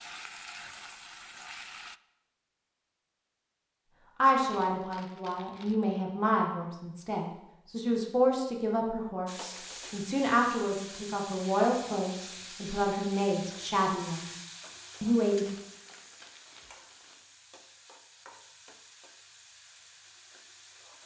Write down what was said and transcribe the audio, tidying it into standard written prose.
I shall ride upon Fly, and you may have my horse instead." So she was forced to give up her horse, and soon afterwards to take off her royal clothes and put on her maid's shabby one. He waited.